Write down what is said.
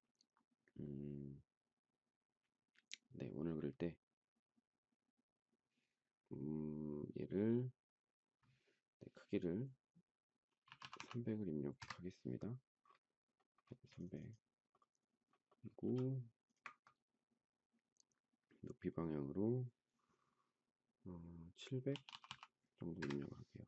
네, 원을 그릴 때 얘를 크기를 300을 입력하겠습니다. 300 그리고 높이 방향으로 700 정도 입력할게요.